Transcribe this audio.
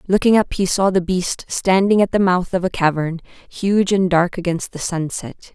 Looking up, he saw the beast standing at the mouth of a cavern, huge and dark against the sunset.